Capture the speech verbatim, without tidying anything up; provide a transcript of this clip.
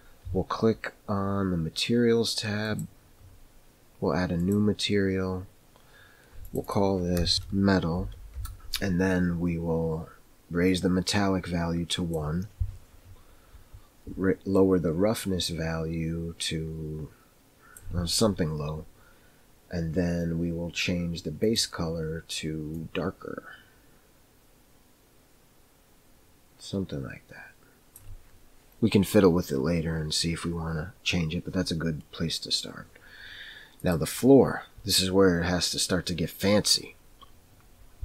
We'll click on the Materials tab. We'll add a new material. We'll call this Metal, and then we will raise the metallic value to one, lower the roughness value to uh, something low, and then we will change the base color to darker, something like that. We can fiddle with it later and see if we want to change it, but that's a good place to start. Now the floor, this is where it has to start to get fancy.